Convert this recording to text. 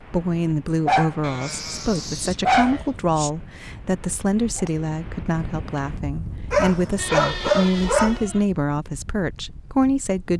boy in the blue overalls spoke with such a comical drawl that the slender city lad could not help laughing, and with a slap that nearly sent his neighbor off his perch, Corny said good